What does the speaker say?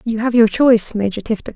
You have your choice, Major Tifton.